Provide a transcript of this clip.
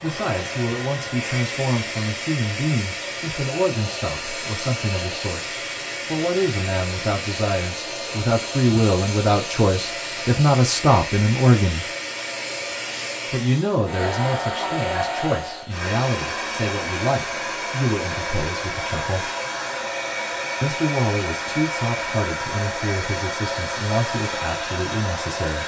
Besides, he will at once be transformed from a human being into an organ stump, or something of the sort. For what is a man without desires, without free will, and without choice, if not a stop in an organ? But you know there is no such thing as choice in reality. Say what you like, you will interpose with a chuckle. Mr. Waller was too soft-hearted to interfere with his existence unless it was absolutely necessary.